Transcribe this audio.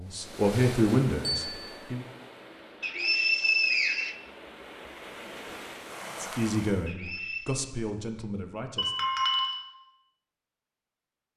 or hear through windows. It's easygoing, gossipy old gentleman of Rochester.